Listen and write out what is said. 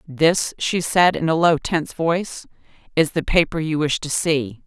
"This," she said in a low, tense voice, "is the paper you wish to see."